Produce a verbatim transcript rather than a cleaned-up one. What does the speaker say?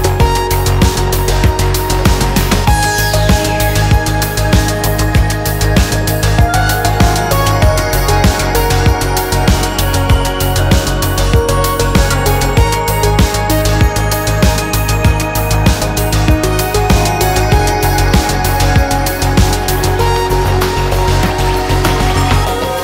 (no speech)